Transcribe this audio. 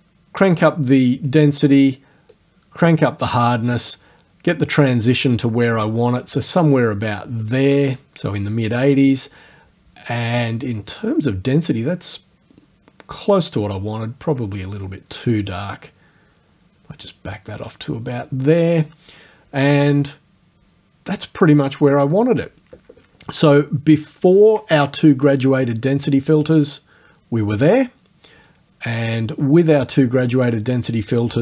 crank up the density, crank up the hardness, get the transition to where I want it, so somewhere about there, so in the mid-80s. And in terms of density, that's close to what I wanted, probably a little bit too dark. I just back that off to about there, and that's pretty much where I wanted it. So before our 2 graduated density filters, we were there, and with our 2 graduated density filters,